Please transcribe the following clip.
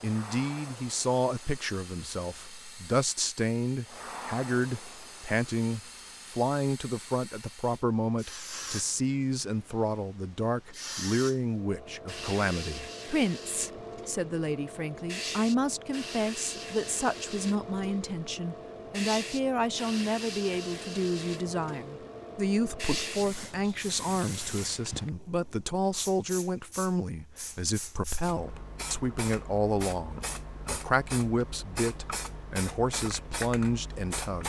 Indeed, he saw a picture of himself, dust-stained, haggard, panting, flying to the front at the proper moment to seize and throttle the dark, leering witch of calamity. "Prince," said the lady frankly, "I must confess that such was not my intention, and I fear I shall never be able to do as you desire." The youth put forth anxious arms to assist him, but the tall soldier went firmly, as if propelled, sweeping it all along. The cracking whips bit, and horses plunged and tugged.